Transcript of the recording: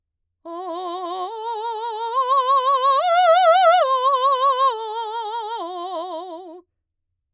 (no speech)